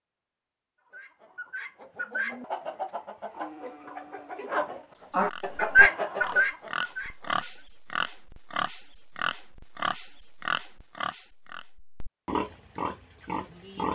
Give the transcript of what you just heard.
(no speech)